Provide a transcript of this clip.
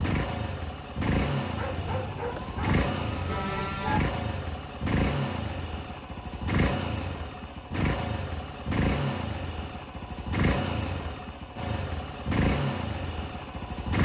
(no speech)